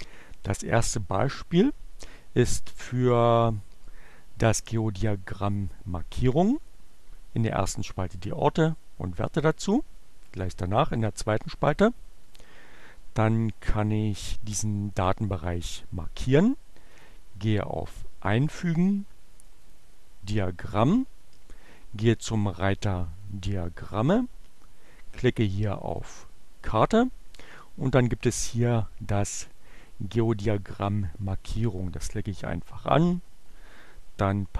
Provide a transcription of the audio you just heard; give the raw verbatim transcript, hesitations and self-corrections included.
Das erste Beispiel ist für das Geodiagramm Markierung. In der ersten Spalte die Orte und Werte dazu. Gleich danach in der zweiten Spalte. Dann kann ich diesen Datenbereich markieren. Gehe auf Einfügen, Diagramm, gehe zum Reiter Diagramme, klicke hier auf Karte und dann gibt es hier das Geodiagramm Markierung. Das klicke ich einfach an. Dann